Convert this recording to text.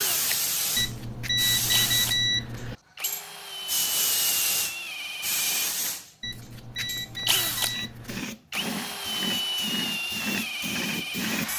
(no speech)